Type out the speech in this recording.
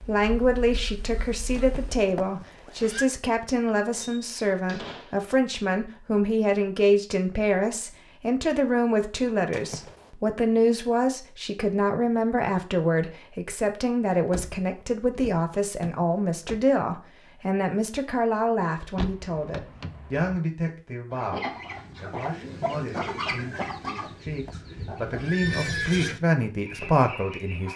Languidly she took her seat at the table, just as Captain Levison's servant, a Frenchman whom he had engaged in Paris, entered the room with 2 letters. What the news was, she could not remember afterward, excepting that it was connected with the office and old Mr. Dill, and that Mr. Carlyle laughed when he told it. Young Detective Bob, the blush modesty in his cheeks, but a gleam of sweet vanity sparkled in his